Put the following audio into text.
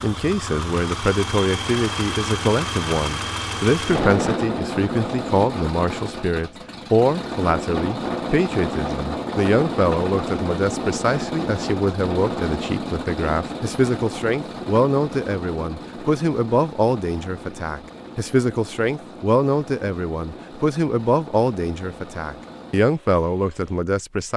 In cases where the predatory activity is a collective one, this propensity is frequently called the martial spirit, or, latterly, patriotism. The young fellow looked at Modeste precisely as he would have looked at a cheap lithograph. His physical strength, well known to everyone, put him above all danger of attack. The young fellow looked at Modeste precisely